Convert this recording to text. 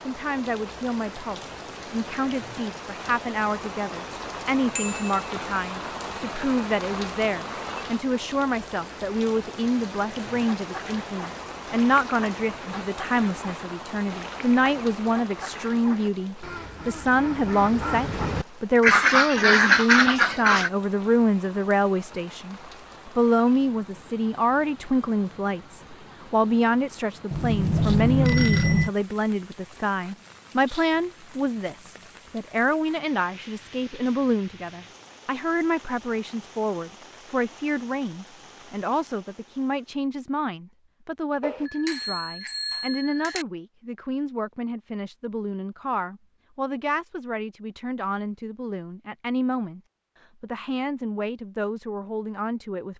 Sometimes I would feel my pulse, and count its beats for half an hour together, anything to mark the time, to prove that it was there, and to assure myself that we were within the blessed range of its influence, and not gone adrift into the timelessness of eternity. The night was one of extreme beauty. The sun had long set, but there was still a rosy gleam in the sky over the ruins of the railway station. Below me was the city already twinkling with lights, while beyond it stretched the plains for many a league until they blended with the sky. My plan was this, that Arowhena and I should escape in a balloon together. I hurried my preparations forward, for I feared rain, and also that the king might change his mind. But the weather continued dry, and in another week the queen's workmen had finished the balloon and car, while the gas was ready to be turned on into the balloon at any moment. But the hands and weight of those who were holding on to it with